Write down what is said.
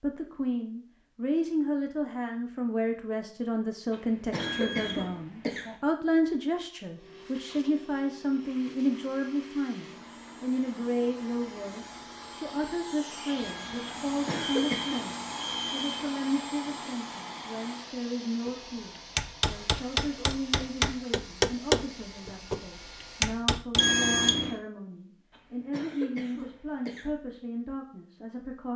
But the Queen, raising her little hand from where it rested on the silken texture of her gown, outlines a gesture which signifies something inexorably final, and in a grave, low voice, she utters this prayer which falls upon the throne with the solemnity of a sentence whence there is no peace, where shelters only ladies in waiting and officers of that state, now for the long ceremony, and every evening was plunged purposely in darkness as a precaution